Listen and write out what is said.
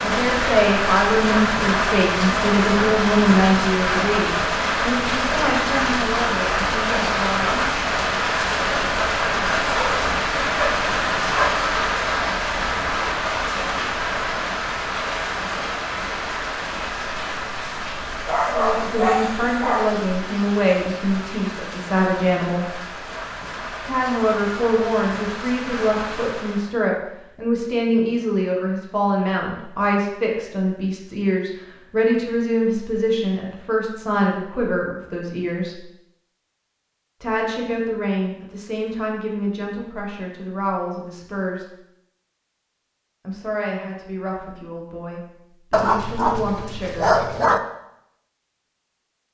Hearsay parliamentary statements that have been more than 90 years of age. The man turned that legging away between the teeth of the savage animal. Tad, however, forewarned, had freed his left foot from the stirrup and was standing easily over his fallen mount, eyes fixed on the beast's ears, ready to resume his position at the first sign of a quiver of those ears. Tad shook out the rein, at the same time giving a gentle pressure to the rowels of his spurs. "I'm sorry I had to be rough with you, old boy. Just a lump of sugar."